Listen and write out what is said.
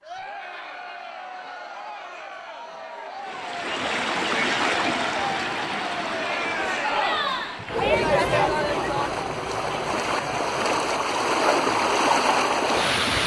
(no speech)